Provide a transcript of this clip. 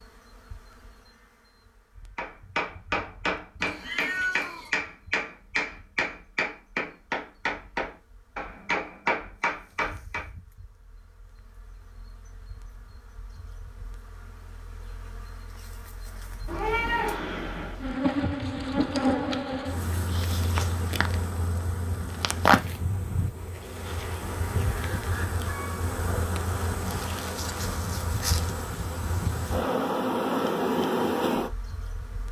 (no speech)